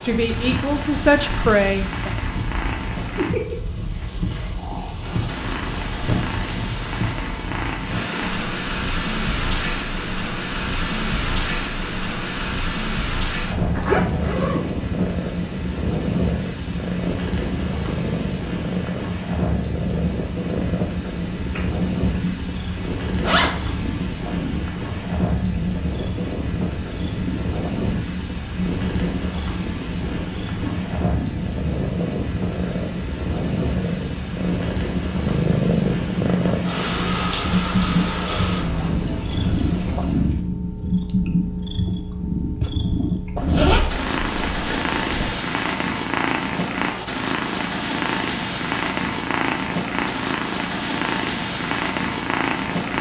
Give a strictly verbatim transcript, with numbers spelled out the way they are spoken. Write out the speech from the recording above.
To be equal to such prey.